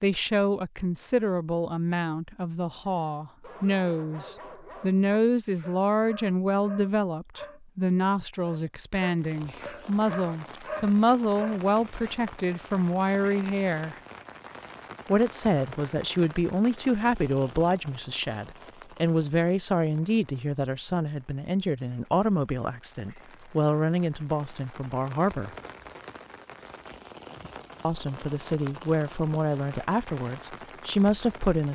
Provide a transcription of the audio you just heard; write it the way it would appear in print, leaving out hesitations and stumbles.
They show a considerable amount of the haw. Nose. The nose is large and well developed, the nostrils expanding. Muzzle. The muzzle well protected from wiry hair. What it said was that she would be only too happy to oblige Mrs. Shadd, and was very sorry indeed to hear that her son had been injured in an automobile accident while running into Boston from Bar Harbor. Boston for the city where, from what I learned afterwards, she must have put in a